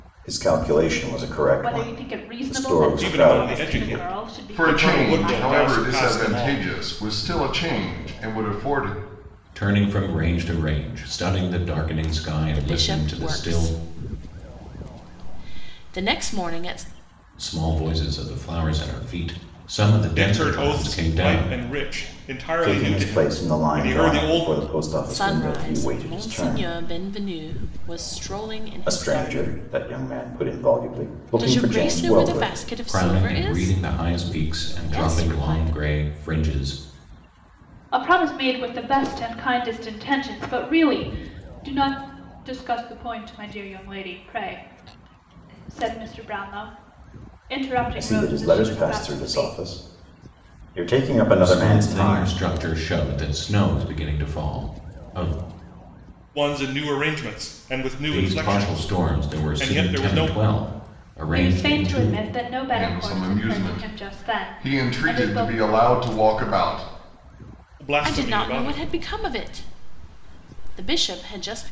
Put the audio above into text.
His calculation was a correct one. Whether you think it reasonable that girl should be for a change, however disadvantageous, was still a change and would afford it. Turning from range to range, studying the darkening sky and listening to the still. The next morning at small voices of the flowers at our feet, some of the denser clouds came down. And rich, entirely taking his place in the line before the post office window, he waited his turn. Monseigneur Bienvenu was strolling in his stranger, that young man put in volubly, looking for James Wellwood, crowning and reading the highest peaks and dropping long gray fringes. A promise made with the best and kindest intentions, but really, do not discuss the point, my dear young lady, pray, said Mr. Brownlow, interrupting. I see that his letters passed through this office. You're taking up another man's time. Structure showed that snow is beginning to fall. Ones in new arrangements, and with new inflections. These partial storms, there were soon 10 and 12. He was fain to admit that no better course occurred to him just then. He entreated to be allowed to walk about. I did not know what had become of it. The bishop had just